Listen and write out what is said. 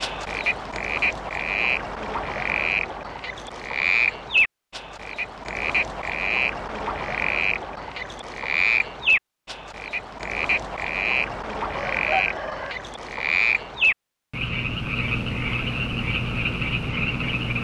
(no speech)